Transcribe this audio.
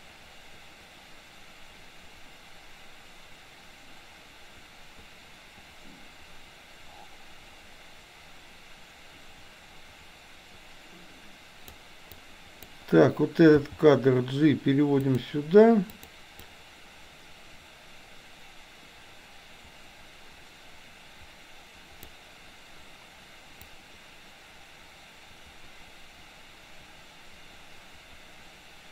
Так, вот этот кадр G переводим сюда.